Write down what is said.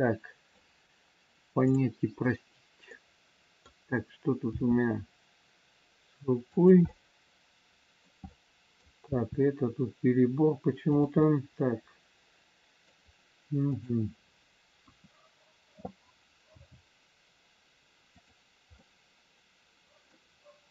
Так, понять и простить. Так, что тут у меня с рукой? Так, это тут перебор почему-то. Так. Угу.